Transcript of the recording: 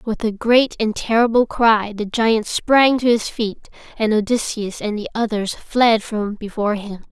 With a great and terrible cry, the giant sprang to his feet, and Odysseus and the others fled from before him.